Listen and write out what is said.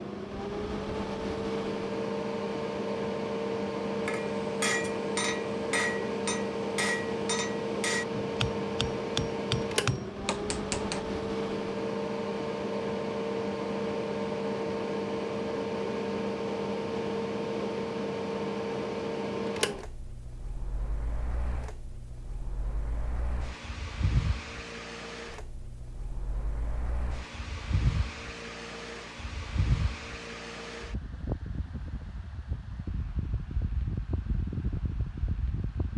(no speech)